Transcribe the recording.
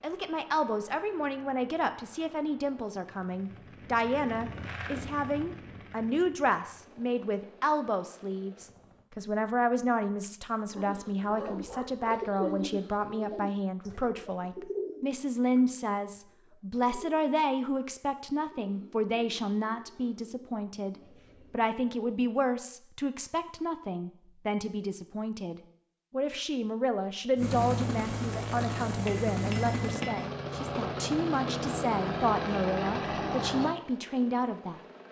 I look at my elbows every morning when I get up to see if any dimples are coming. Diana is having a new dress made with elbow sleeves. Because whenever I was naughty, Mrs. Thomas would ask me how I could be such a bad girl when she had brought me up by hand, reproachful-like. Mrs. Lynde says, "Blessed are they who expect nothing, for they shall not be disappointed." But I think it would be worse to expect nothing than to be disappointed. What if she, Marilla, should indulge in Matthew's unaccountable whim and let her stay? She's got too much to say, thought Marilla, but she might be trained out of that.